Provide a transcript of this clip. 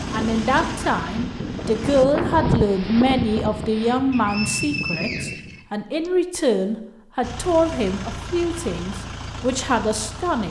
And in that time, the girl had learned many of the young man's secrets, and in return had told him a few things which had astonished